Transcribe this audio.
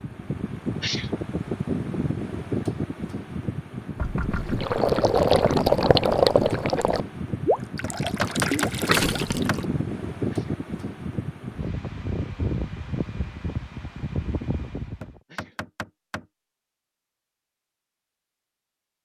(no speech)